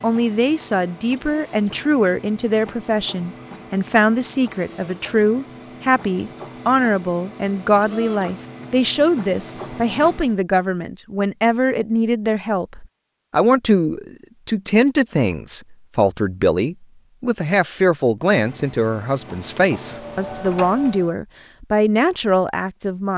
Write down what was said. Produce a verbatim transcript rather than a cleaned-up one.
only they saw deeper and truer into their profession, and found the secret of a true, happy, honorable, and godly life. They showed this by helping the government whenever it needed their help. "I want to to tend to things," faltered Billy, with a half-fearful glance into her husband's face. As to the wrongdoer, by natural act of mind,